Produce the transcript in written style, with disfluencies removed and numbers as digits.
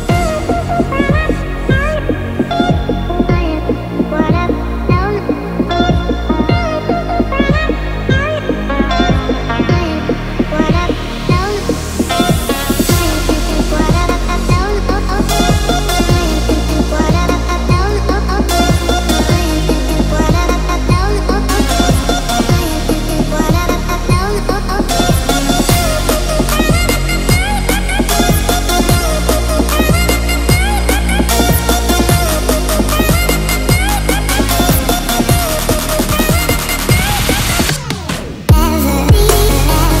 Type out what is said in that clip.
(no speech)